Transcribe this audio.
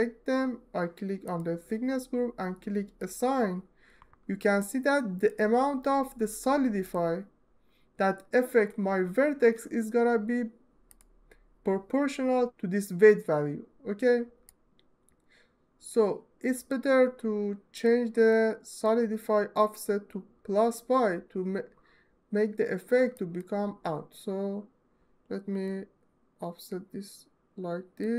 select them, I click on the thickness group and click assign. You can see that the amount of the solidify that affect my vertex is gonna be proportional to this weight value. Okay, so it's better to change the solidify offset to plus pi to make the effect to become out. So let me offset this like this.